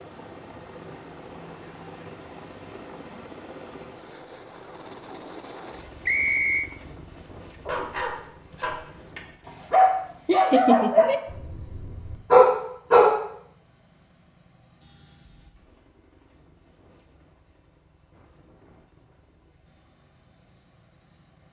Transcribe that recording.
(no speech)